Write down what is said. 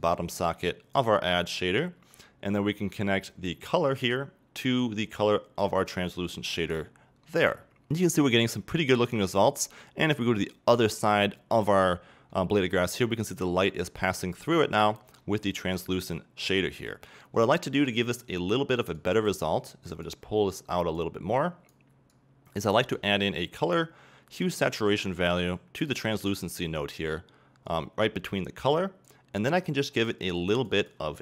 bottom socket of our add shader. And then we can connect the color here to the color of our translucent shader there. And you can see we're getting some pretty good looking results. And if we go to the other side of our blade of grass here, we can see the light is passing through it now with the translucent shader here. What I'd like to do to give this a little bit of a better result is if I just pull this out a little bit more, is I like to add in a color hue saturation value to the translucency node here, right between the color. And then I can just give it a little bit of